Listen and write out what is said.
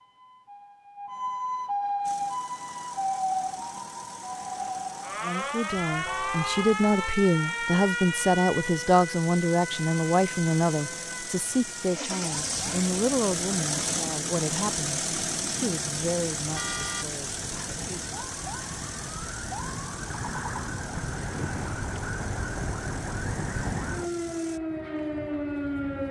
When it grew dark, and she did not appear, the husband set out with his dogs in one direction and the wife in another, to seek their child. When the little old woman saw what had happened, she was very much disturbed.